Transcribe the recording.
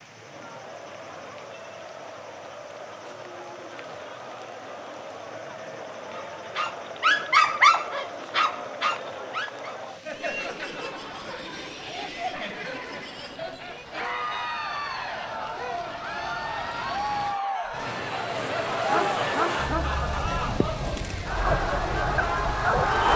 (no speech)